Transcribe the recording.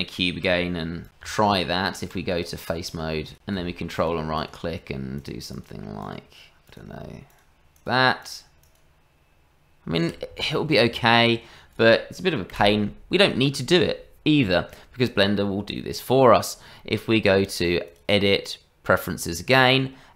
cube again and try that. If we go to face mode and then we control and right click and do something like, I don't know, that. I mean, it'll be okay, but it's a bit of a pain. We don't need to do it either because Blender will do this for us. If we go to edit, preferences again,